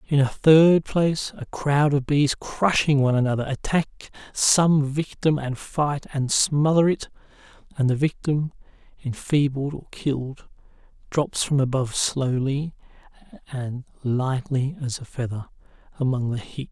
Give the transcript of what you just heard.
In a third place, a crowd of bees crushing one another attack some victim and fight and smother it, and the victim, enfeebled or killed, drops from above slowly and lightly as a feather among the heap